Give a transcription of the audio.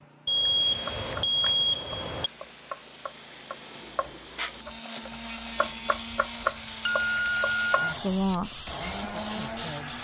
The lost.